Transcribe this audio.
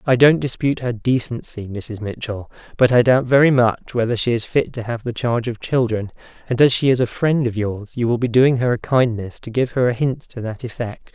I don't dispute her decency, Mrs. Mitchell, but I doubt very much whether she is fit to have the charge of children, and as she is a friend of yours, you will be doing her a kindness to give her a hint to that effect.